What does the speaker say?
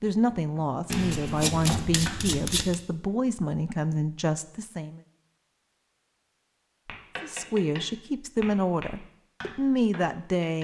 There's nothing lost neither by one's being here, because the boy's money comes in just the same. Squeer, she keeps them in order. Me that day.